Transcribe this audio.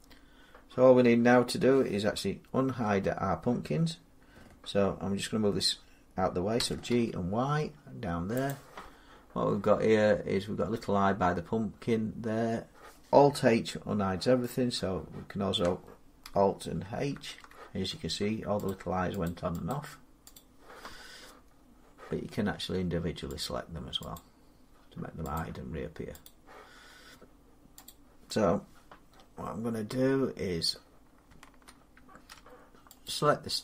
So all we need now to do is actually unhide our pumpkins. So I'm just going to move this out the way, so G and Y down there. What we've got here is we've got a little eye by the pumpkin there. Alt H unhides everything, so we can also Alt and H. As you can see, all the little eyes went on and off. But you can actually individually select them as well to make them hide and reappear. So what I'm going to do is select this